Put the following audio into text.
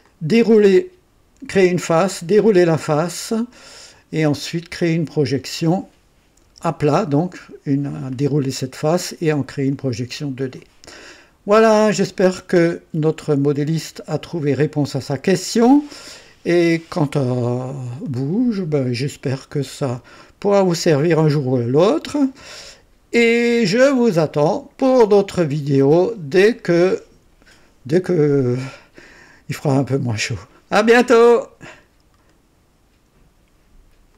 Dérouler, créer une face, dérouler la face et ensuite créer une projection à plat, donc dérouler cette face et en créer une projection 2D. Voilà, j'espère que notre modéliste a trouvé réponse à sa question. Et quant à vous, j'espère que ça pourra vous servir un jour ou l'autre. Et je vous attends pour d'autres vidéos dès que il fera un peu moins chaud. À bientôt!